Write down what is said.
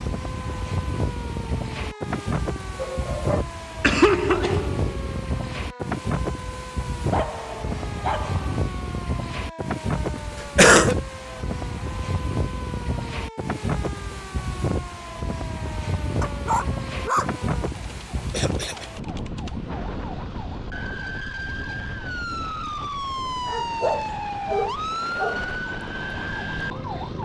(no speech)